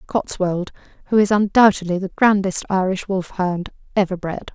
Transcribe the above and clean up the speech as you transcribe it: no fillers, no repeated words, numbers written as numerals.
Cotswold, who is undoubtedly the grandest Irish wolfhound ever bred.